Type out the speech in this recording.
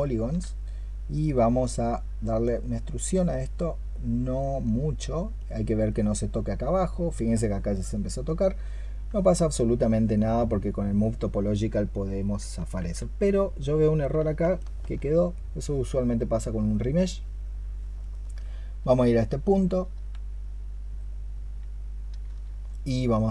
polygons y vamos a darle una extrusión a esto, no mucho, hay que ver que no se toque acá abajo. Fíjense que acá ya se empezó a tocar, no pasa absolutamente nada porque con el Move Topological podemos zafar eso, pero yo veo un error acá que quedó. Eso usualmente pasa con un remesh. Vamos a ir a este punto y vamos